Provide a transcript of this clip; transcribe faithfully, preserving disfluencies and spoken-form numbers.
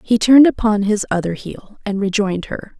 He turned upon his other heel and rejoined her,